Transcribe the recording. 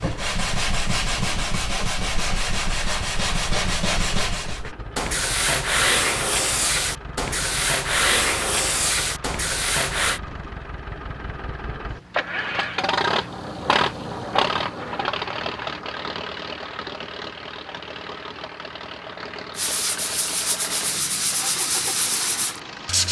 (no speech)